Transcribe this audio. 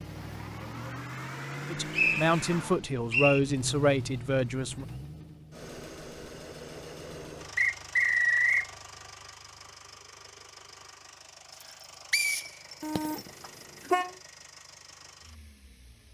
Mountain foothills rose in serrated, verdurous.